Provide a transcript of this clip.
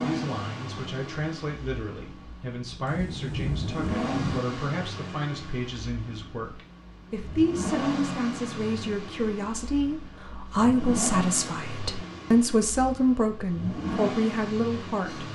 These lines, which I translate literally, have inspired Sir James Tuckett what are perhaps the finest pages in his work. If these circumstances raise your curiosity, I will satisfy it. Hence was seldom broken, for we had little heart.